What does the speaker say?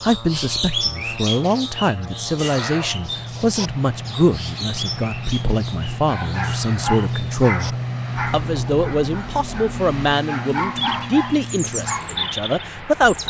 I've been suspecting for a long time that civilization wasn't much good unless it got people like my father under some sort of control. As though it was impossible for a man and woman to be deeply interested in each other without